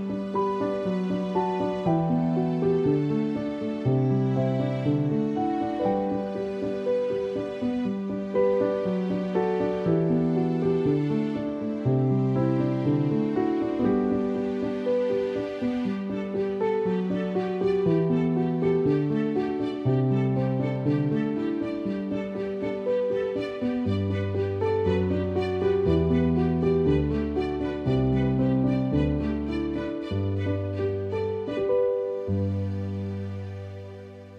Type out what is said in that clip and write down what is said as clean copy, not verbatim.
(no speech)